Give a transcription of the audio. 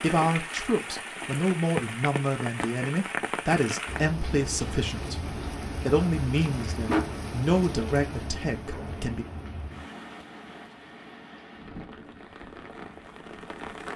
If our troops were no more in number than the enemy, that is amply sufficient. It only means that no direct attack can be